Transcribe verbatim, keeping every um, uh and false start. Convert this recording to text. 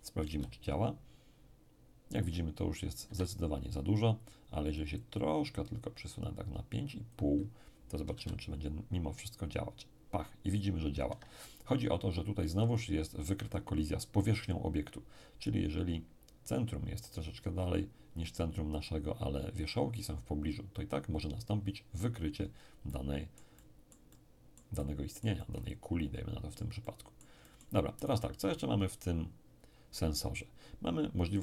Sprawdzimy, czy działa. Jak widzimy, to już jest zdecydowanie za dużo, ale jeżeli się troszkę tylko przesunę tak na pięć i pół, to zobaczymy, czy będzie mimo wszystko działać. Pach, i widzimy, że działa. Chodzi o to, że tutaj znowuż jest wykryta kolizja z powierzchnią obiektu, czyli jeżeli centrum jest troszeczkę dalej niż centrum naszego, ale wierzchołki są w pobliżu, to i tak może nastąpić wykrycie danej, danego istnienia, danej kuli, dajmy na to w tym przypadku. Dobra, teraz tak, co jeszcze mamy w tym sensorze? Mamy możliwość